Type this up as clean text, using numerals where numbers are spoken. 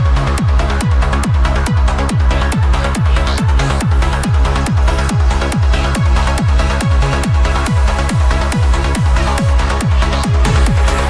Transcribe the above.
(no speech)